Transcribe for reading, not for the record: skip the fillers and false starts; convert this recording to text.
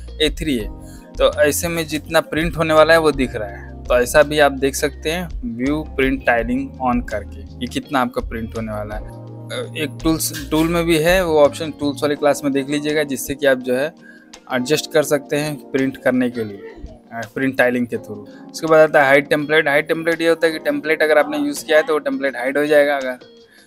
A3 है, तो ऐसे में जितना प्रिंट होने वाला है वो दिख रहा है। तो ऐसा भी आप देख सकते हैं व्यू प्रिंट टाइलिंग ऑन करके, ये कितना आपका प्रिंट होने वाला है। एक टूल में भी है, वो ऑप्शन टूल्स वाली क्लास में देख लीजिएगा, जिससे कि आप जो है एडजस्ट कर सकते हैं प्रिंट करने के लिए प्रिंट टाइलिंग के थ्रू। उसके बाद आता है हाइड टेम्पलेट। हाइड टेम्पलेट ये होता है कि टेम्पलेट अगर आपने यूज़ किया है तो वो टेम्पलेट हाइड हो जाएगा। अगर